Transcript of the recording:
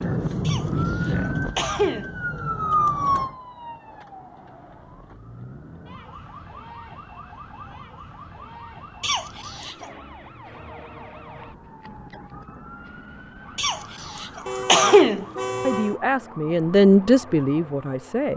Why do you ask me and then disbelieve what I say?